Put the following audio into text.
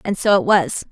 And so it was.